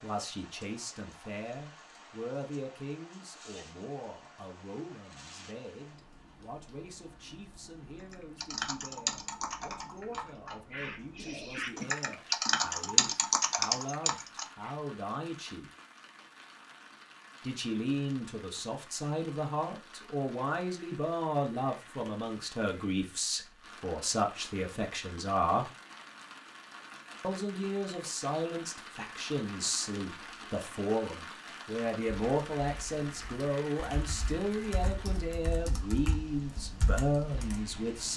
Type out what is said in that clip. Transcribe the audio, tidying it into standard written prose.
Was she chaste and fair, worthy a king's, or more a Roman's bed? What race of chiefs and heroes did she bear? What daughter of her beauties was the heir? How lived, how loved, how died she? Did she lean to the soft side of the heart, or wisely bar love from amongst her griefs? For such the affections are. 1,000 years of silenced factions sleep the forum, where the immortal accents glow, and still the eloquent air breathes, burns with